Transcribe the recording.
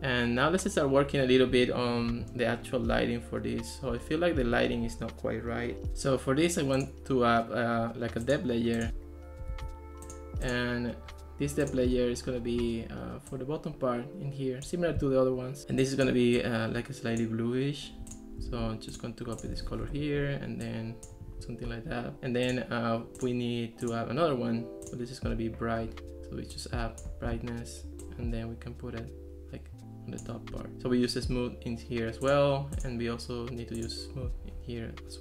And now let's start working a little bit on the actual lighting for this. So I feel like the lighting is not quite right. So for this I want to add like a depth layer, and this depth layer is going to be for the bottom part in here, similar to the other ones, and this is going to be like a slightly bluish. So I'm just going to copy this color here and then something like that, and then we need to add another one, so this is going to be bright, so we just add brightness and then we can put it like on the top part. So we use the smooth in here as well, and we also need to use smooth in here as